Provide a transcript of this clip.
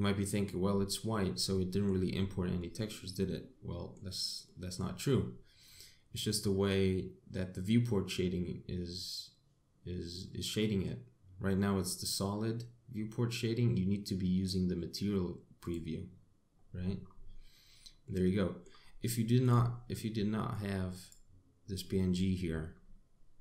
You might be thinking, well, it's white, so it didn't really import any textures, did it? Well, that's not true. It's just the way that the viewport shading is shading it. Right now it's the solid viewport shading. You need to be using the material preview, right? There you go. If you did not have this PNG here,